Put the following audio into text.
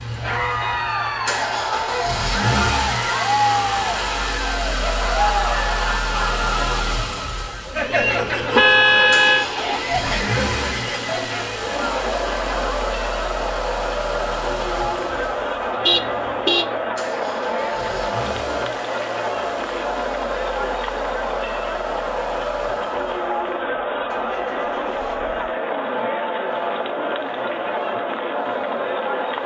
(no speech)